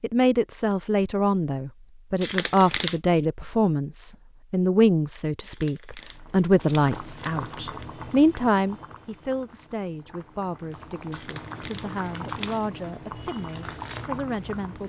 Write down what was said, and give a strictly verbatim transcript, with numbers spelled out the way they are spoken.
It made itself later on, though, but it was after the daily performance, in the wings, so to speak, and with the lights out. Meantime, he filled the stage with barbarous dignity. With the hand, Raja, a kidney, was a regimental